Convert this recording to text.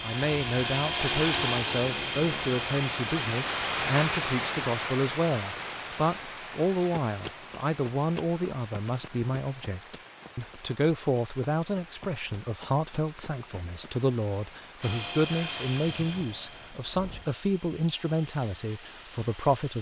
I may, no doubt, propose to myself both to attend to business and to preach the gospel as well, but all the while either one or the other must be my object. To go forth without an expression of heartfelt thankfulness to the Lord for his goodness in making use of such a feeble instrumentality for the profit of